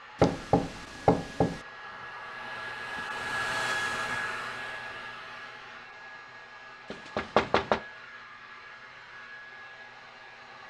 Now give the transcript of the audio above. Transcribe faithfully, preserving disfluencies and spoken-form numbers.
(no speech)